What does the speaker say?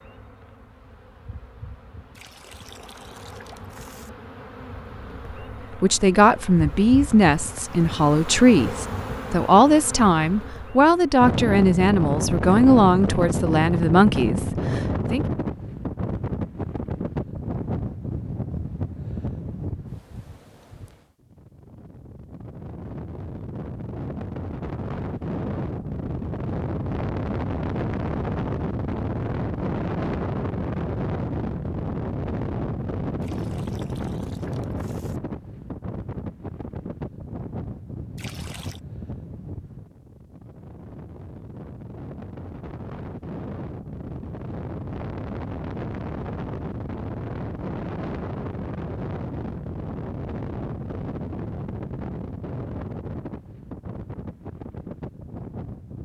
which they got from the bees' nests in hollow trees. So all this time, while the doctor and his animals were going along towards the land of the monkeys,